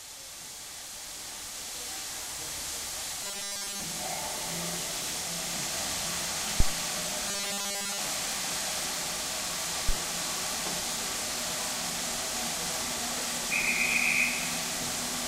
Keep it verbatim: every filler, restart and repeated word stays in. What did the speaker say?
(no speech)